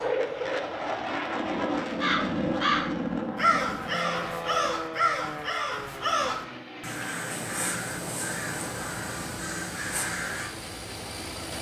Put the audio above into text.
(no speech)